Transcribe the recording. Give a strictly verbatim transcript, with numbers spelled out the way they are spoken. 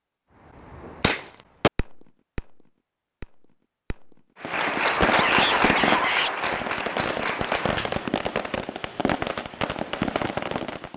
(no speech)